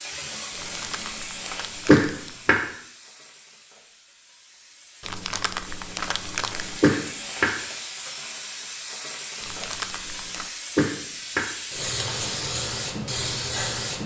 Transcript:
(no speech)